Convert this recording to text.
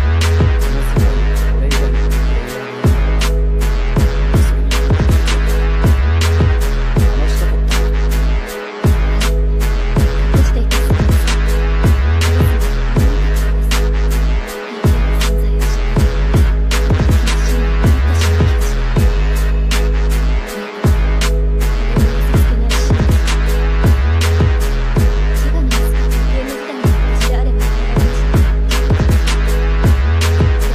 (no speech)